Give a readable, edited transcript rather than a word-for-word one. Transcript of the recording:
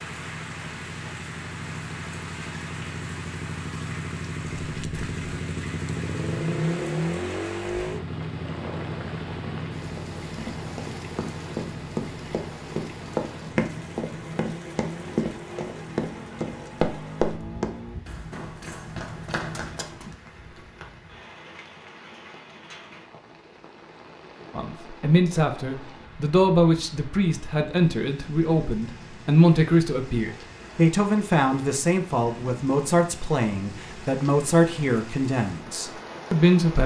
Minutes after, the door by which the priest had entered reopened, and Monte Cristo appeared. Beethoven found the same fault with Mozart's playing that Mozart here condemns.